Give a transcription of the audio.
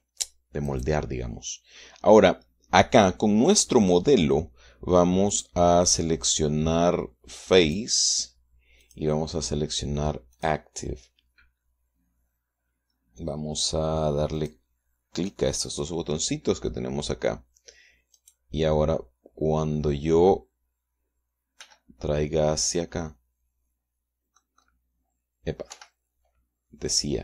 moldear, digamos. Ahora, acá con nuestro modelo vamos a seleccionar Face y vamos a seleccionar Active. Vamos a darle clic a estos dos botoncitos que tenemos acá. Y ahora cuando yo traiga hacia acá, decía